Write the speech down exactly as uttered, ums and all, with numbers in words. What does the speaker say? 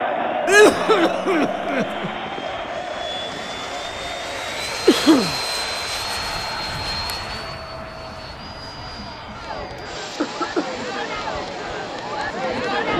(no speech)